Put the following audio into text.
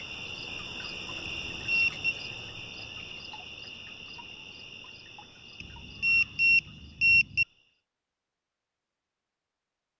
(no speech)